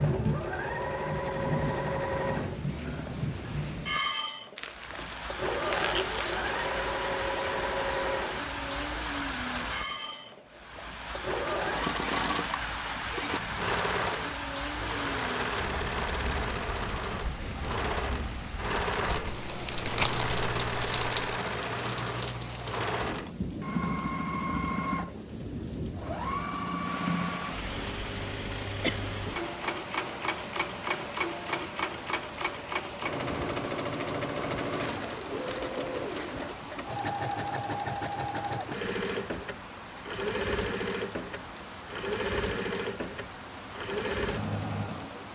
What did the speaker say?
(no speech)